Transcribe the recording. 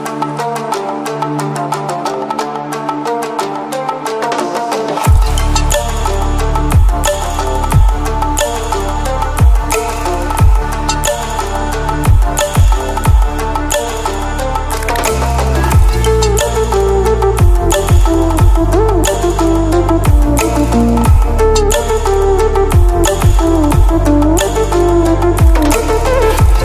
(no speech)